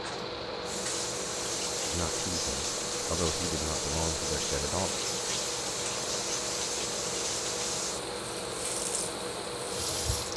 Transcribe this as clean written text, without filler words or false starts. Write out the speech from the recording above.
Not Ethan, although he did not belong to their set at all.